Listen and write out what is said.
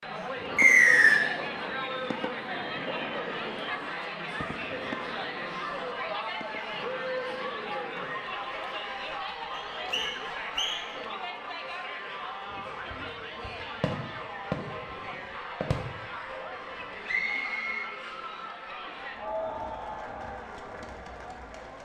(no speech)